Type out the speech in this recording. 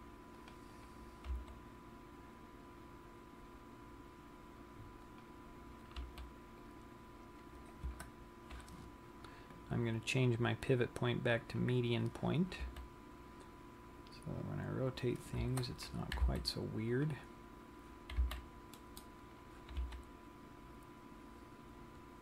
I'm going to change my pivot point back to median point, so that when I rotate things it's not quite so weird.